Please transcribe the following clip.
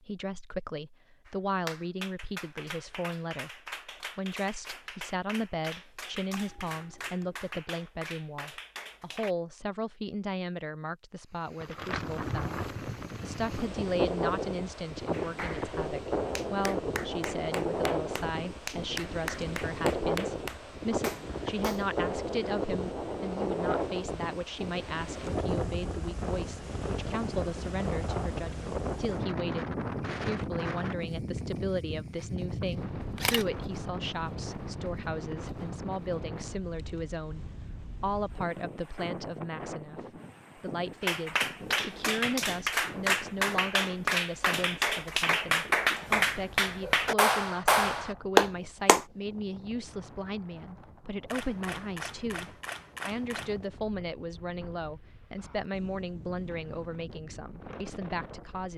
He dressed quickly, the while reading repeatedly his foreign letter. When dressed, he sat on the bed, chin in his palms, and looked at the blank bedroom wall. A hole several feet in diameter marked the spot where the crucible fell. The stuff had delayed not an instant in working its havoc. "Well," she said with a little sigh, as she thrust in her hat-pins. She had not asked it of him, and he would not face that which she might ask if he obeyed the weak voice which counseled a surrender to her judgment. Still he waited, fearfully wondering at the stability of this new thing. Through it he saw shops, storehouses, and small buildings similar to his own, all a part of the plant of Maxineff. The light faded. Secure in the dust, Noakes no longer maintained a semblance of attention. "Oh, Becky, the explosion last night took away my sight, made me a useless blind man, but it opened my eyes, too. I understood the fulminate was running low, and spent my morning blundering over making some. Trace them back to causes